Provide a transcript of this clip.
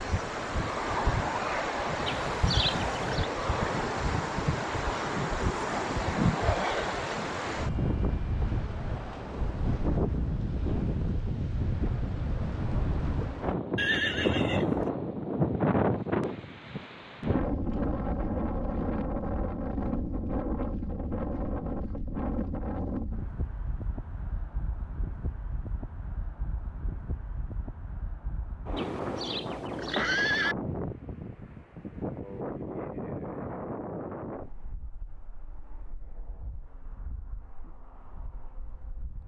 (no speech)